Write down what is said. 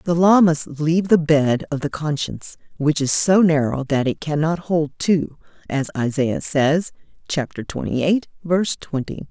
The law must leave the bed of the conscience, which is so narrow that it cannot hold two, as Isaiah says, chapter 28, verse 20.